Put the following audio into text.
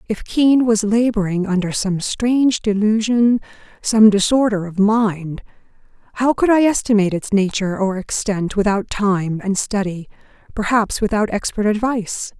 If Keene was laboring under some strange delusion, some disorder of mind, how could I estimate its nature or extent without time and study, perhaps without expert advice?